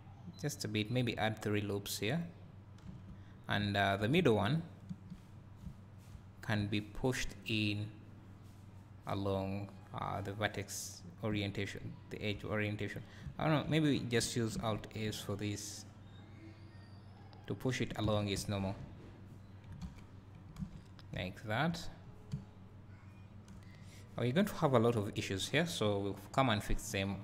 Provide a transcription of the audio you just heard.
just a bit, maybe add 3 loops here, and the middle one can be pushed in along the vertex orientation, the edge orientation. I don't know, maybe we just use Alt S for this to push it along its normal, like that. We're going to have a lot of issues here, so we'll come and fix them